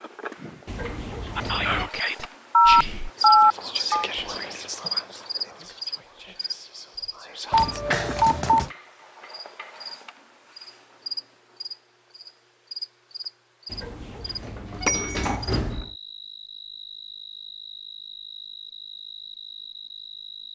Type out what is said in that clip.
(no speech)